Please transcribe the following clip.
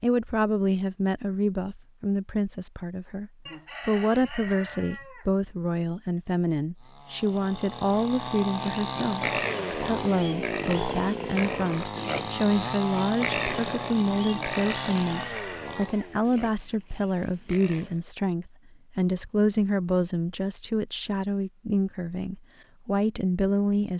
it would probably have met a rebuff from the princess part of her. For what a perversity, both royal and feminine. She wanted all the freedom for herself, to cut low, both back and front, showing her large, perfectly molded throat and neck, like an alabaster pillar of beauty and strength, and disclosing her bosom just to its shadowy incurving, white and billowy as